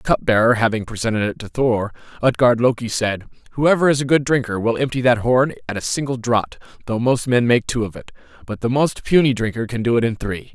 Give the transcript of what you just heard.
Cupbearer having presented it to Thor, Utgard-Loki said, "Whoever is a good drinker will empty that horn at a single draught, though most men make 2 of it. But the most puny drinker can do it in 3.